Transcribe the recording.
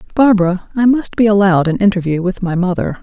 Barbara, I must be allowed an interview with my mother.